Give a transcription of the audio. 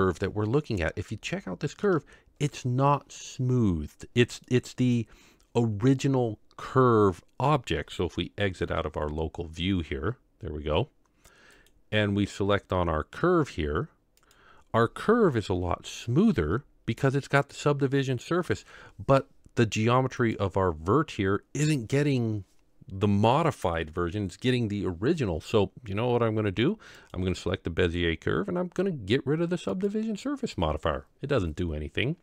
curve that we're looking at. If you check out this curve, it's not smoothed. It's the original curve object. So if we exit out of our local view here, there we go, and we select on our curve here, our curve is a lot smoother because it's got the subdivision surface, but the geometry of our vert here isn't getting the modified version, it's getting the original. So you know what I'm going to do? I'm going to select the Bezier curve and I'm going to get rid of the subdivision surface modifier. It doesn't do anything.